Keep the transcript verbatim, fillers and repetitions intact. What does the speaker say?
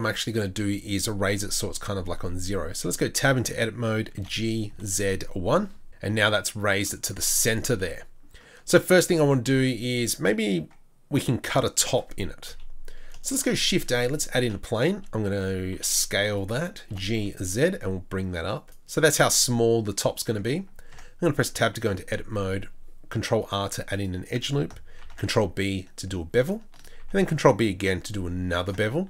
I'm actually going to do is erase it so it's kind of like on zero. So let's go tab into edit mode, G Z one, and now that's raised it to the center there. So first thing I want to do is maybe we can cut a top in it. So let's go Shift A, let's add in a plane. I'm going to scale that, G Z, and we'll bring that up. So that's how small the top's going to be. I'm going to press tab to go into edit mode, Control R to add in an edge loop, Control B to do a bevel, and then Control B again to do another bevel.